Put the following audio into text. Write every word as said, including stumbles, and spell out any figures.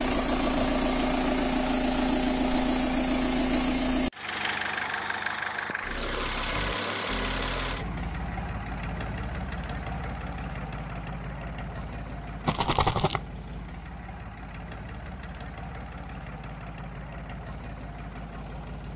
(no speech)